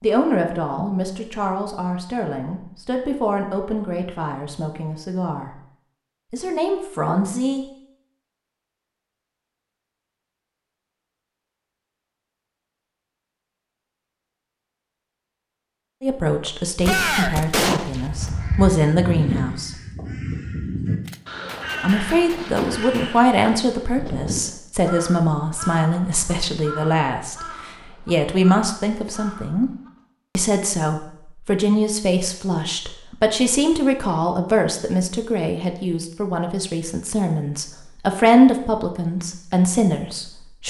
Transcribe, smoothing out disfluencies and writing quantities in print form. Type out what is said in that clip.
The owner of Dol, Mr. Charles R. Sterling, stood before an open grate fire smoking a cigar. "Is her name Phronsie?" They approached a state of comparative happiness, was in the greenhouse. "I'm afraid those wouldn't quite answer the purpose," said his mamma, smiling, "especially the last. Yet we must think of something." He said so. Virginia's face flushed, but she seemed to recall a verse that Mr. Gray had used for one of his recent sermons, "A friend of publicans and sinners